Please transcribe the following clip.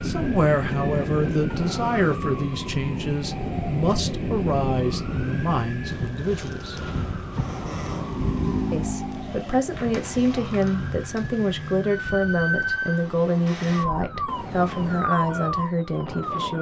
Somewhere, however, the desire for these changes must arise in the minds of individuals. But presently it seemed to him that something which glittered for a moment in the golden evening light fell from her eyes onto her dainty fichu.